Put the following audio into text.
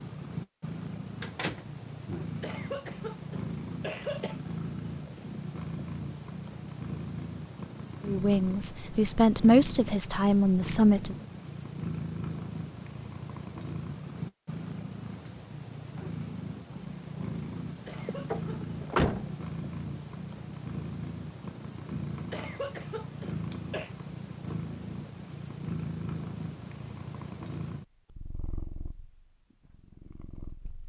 Wings, who spent most of his time on the summit of